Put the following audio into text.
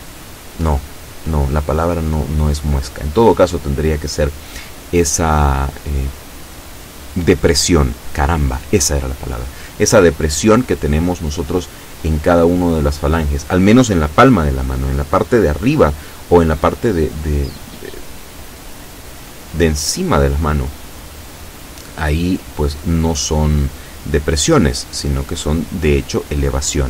No, la palabra no es muesca. En todo caso tendría que ser esa depresión. Caramba, esa era la palabra. Esa depresión que tenemos nosotros en cada una de las falanges, al menos en la palma de la mano, en la parte de arriba o en la parte de encima de la mano. Ahí pues no son depresiones, sino que son de hecho elevaciones.